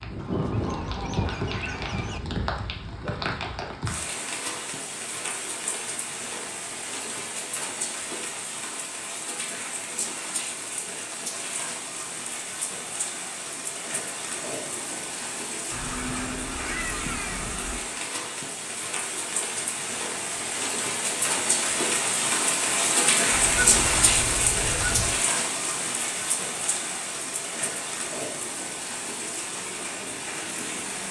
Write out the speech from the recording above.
(no speech)